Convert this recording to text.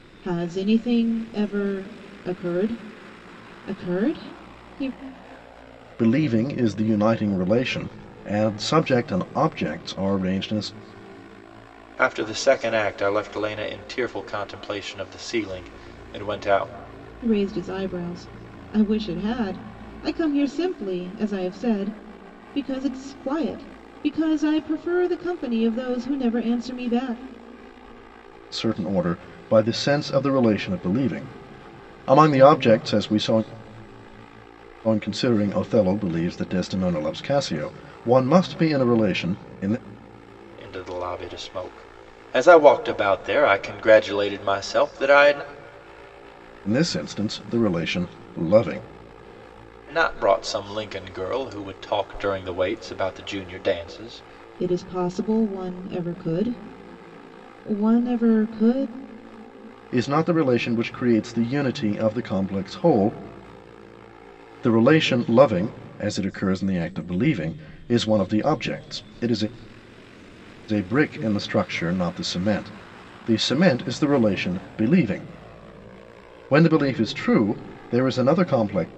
Has anything ever occurred? Occurred? Believing is the uniting relation, and subject and objects are arranged as... After the second act, I left Elena in tearful contemplation of the ceiling and went out. He raised his eyebrows. I wish it had. I come here simply, as I have said, because it's quiet, because I prefer the company of those who never answer me back. Certain order, by the sense of the relation of believing. Among the objects, as we saw on considering Othello believes that Desdemona loves Cassio, one must be in a relation into the lobby to smoke. As I walked about there, I congratulated myself that I had, in this instance, the relation loving, not brought some Lincoln girl who would talk during the waits about the junior dances. It is possible one ever could. One ever could. Is not the relation which creates the unity of the complex whole. The relation loving, as it occurs in the act of believing, is one of the objects. It is a brick in the structure, not the cement. The cement is the relation believing. When the belief is true, there is another complex